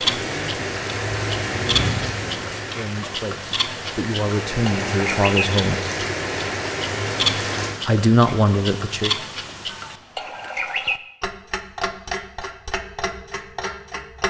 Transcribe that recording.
That you are returning to your father's home. I do not wonder that the church...